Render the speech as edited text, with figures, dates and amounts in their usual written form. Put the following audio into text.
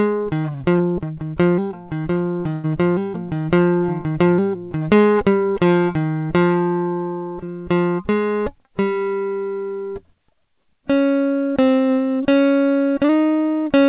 (no speech)